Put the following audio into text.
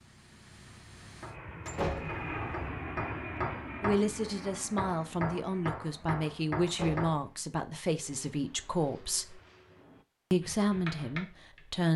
We elicited a smile from the onlookers by making witty remarks about the faces of each corpse. We examined him, turned